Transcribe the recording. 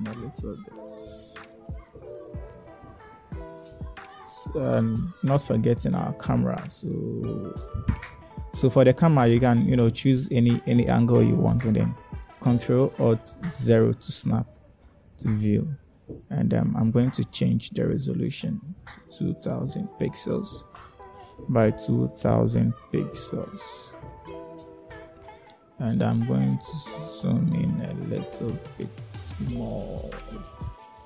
a little bit. Not forgetting our camera. So for the camera, you can choose any angle you want, and then Ctrl-Alt-0 to snap to view. And I'm going to change the resolution to 2000 pixels by 2000 pixels. And I'm going to zoom in a little bit more.